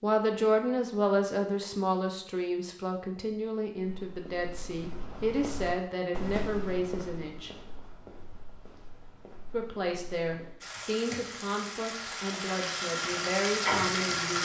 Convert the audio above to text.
while the Jordan as well as other smaller streams flow continually into the Dead Sea, it is said that it never raises an inch. Were placed there, scenes of conflict and bloodshed were very common indeed.